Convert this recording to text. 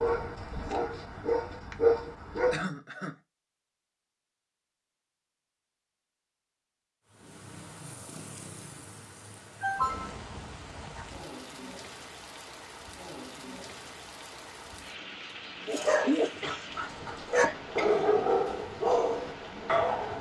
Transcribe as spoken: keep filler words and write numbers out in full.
(no speech)